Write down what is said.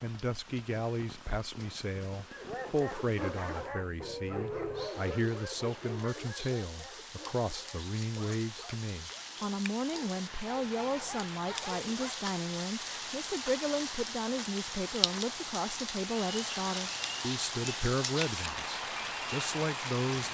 And dusky galleys past me sail, full freighted on the fairy sea. I hear the silken merchants hail across the ringing waves to me. On a morning when pale yellow sunlight brightened his dining room, Mr. Briggerland put down his newspaper and looked across the table at his daughter. We stood a pair of red ones, just like those